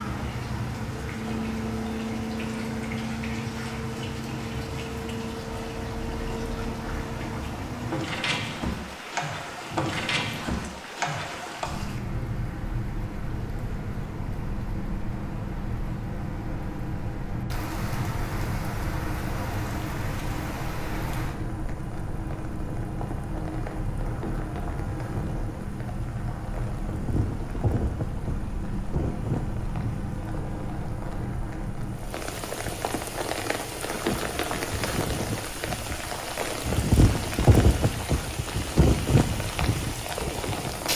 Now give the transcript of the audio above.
(no speech)